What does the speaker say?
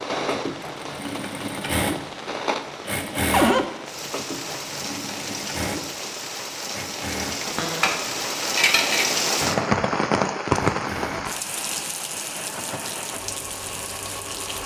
(no speech)